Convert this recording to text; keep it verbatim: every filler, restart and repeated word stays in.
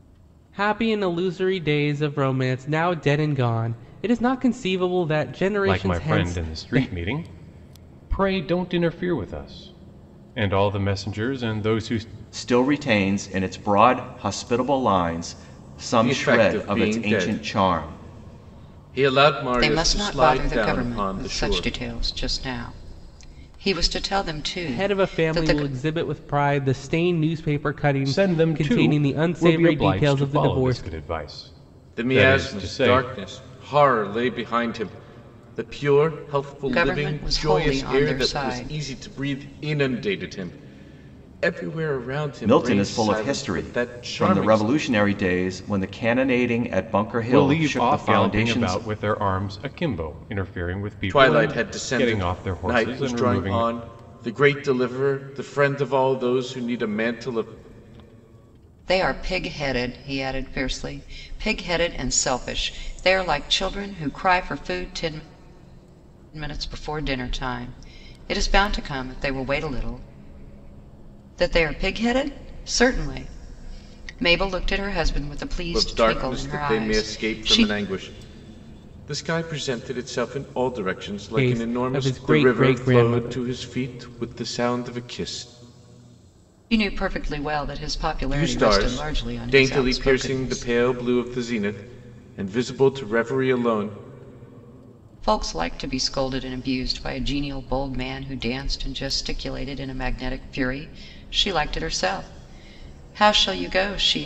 Happy and illusory days of romance now dead and gone, it is not conceivable that generations hence... Like my friend in the street meeting, pray don't interfere with us. And all the messengers and those who... Still retains in its broad, hospitable lines some shred of its ancient dead. charm. He allowed Marius they must not bother the government with such shore. details just now. He was to tell them, too, the head of a family will exhibit with pride the stained newspaper cuttings Send them containing the unsavory details of the divorce. Good advice. The miasmas, darkness, horror lay behind him. The pure, healthful living, joyous air that side. was easy to breathe inundated him. Everywhere around him Milton is full of history, from the revolutionary days when the cannonading at Bunker Hill we'll shook the foundations about with their arms akimbo, interfering with people Twilight had descended, getting off their horses night was and drawing removing on, the great deliverer, the friend of all those who need a mantle of... They are pig-headed, he added fiercely, pig-headed and selfish. They are like children who cry for food ten minutes before dinner time. It is bound to come if they will wait a little. That they are pig-headed? Certainly. Mabel looked at her husband with a pleased twinkle in her eyes. They may escape from she... an anguish. The sky presented itself in all directions like an enormous... The great, river flowed to his feet with the sound of a kiss. He knew perfectly well that his popularity rested largely on his daintily piercing the pale blue of the zenith, and visible to reverie alone. Folks liked to be scolded and abused by a genial, bold man who danced and gesticulated in a magnetic fury. She liked it herself. How shall you go, she